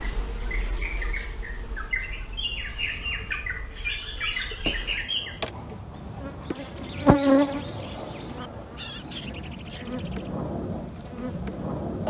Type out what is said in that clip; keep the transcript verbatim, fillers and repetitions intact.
(no speech)